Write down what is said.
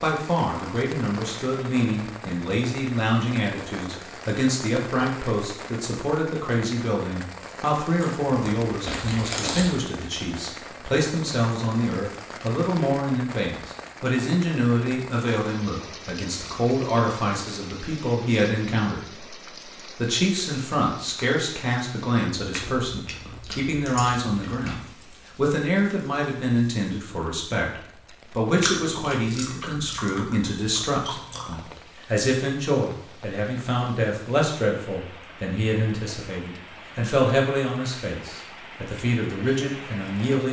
By far, the greater number stood leaning in lazy, lounging attitudes against the upright posts that supported the crazy building, while 3 or 4 of the oldest and most distinguished of the chiefs placed themselves on the earth a little more in advance. But his ingenuity availed him little against the cold artifices of the people he had encountered. The chiefs in front scarce cast a glance at his person, keeping their eyes on the ground, with an air that might have been intended for respect, but which it was quite easy to construe into distrust, as if in joy at having found death less dreadful than he had anticipated, and fell heavily on his face at the feet of the rigid and unyielding